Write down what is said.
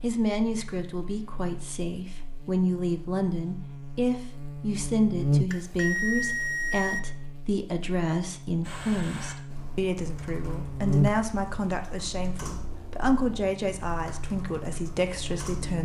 His manuscript will be quite safe when you leave London if you send it to his bankers at the address enclosed. Immediate disapproval and denounced my conduct as shameful, but Uncle JJ's eyes twinkled as he dexterously turned